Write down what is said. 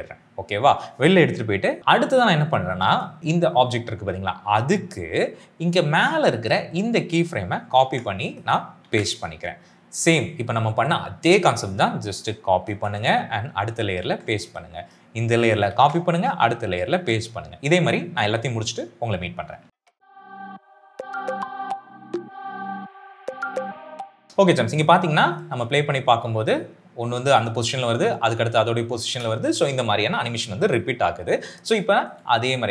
ஓகேவா? வெளில எடுத்துட்டு போயிட்டு அடுத்து நான் என்ன பண்றேன்னா இந்த ஆப்ஜெக்ட் இருக்கு பாத்தீங்களா, அதுக்கு இங்க மேல இருக்கிற இந்த கீ ஃப்ரேமை காப்பி பண்ணி நான் பேஸ்ட் பண்ணிக்கிறேன். சேம் இப்போ நம்ம பண்ண அதே கான்செப்ட் தான், ஜஸ்ட் காப்பி பண்ணுங்க அண்ட் அடுத்த லேயர்ல பேஸ்ட் பண்ணுங்க. இந்த லேயர்ல காப்பி பண்ணுங்க, அடுத்த லேயர்ல பேஸ்ட் பண்ணுங்க. இதே மாதிரி நான் எல்லாத்தையும் முடிச்சுட்டு உங்களை மீட் பண்றேன். ஓகே ஜம்ஸ், இங்க பாத்தீங்கன்னா நம்ம ப்ளே பண்ணி பார்க்கும்போது ஒன்று வந்து அந்த பொசிஷனில் வருது, அதுக்கடுத்து அதோடைய பொசிஷனில் வருது. ஸோ இந்த மாதிரியான அனிமேஷன் வந்து ரிப்பீட் ஆகுது. ஸோ இப்போ அதே மாதிரி